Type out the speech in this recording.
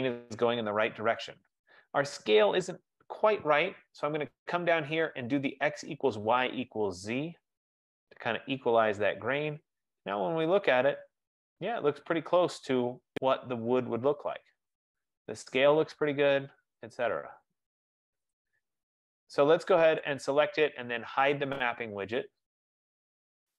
is going in the right direction. Our scale isn't quite right, so I'm going to come down here and do the x equals y equals z to kind of equalize that grain. Now when we look at it, yeah, it looks pretty close to what the wood would look like. The scale looks pretty good, etc. So let's go ahead and select it and then hide the mapping widget.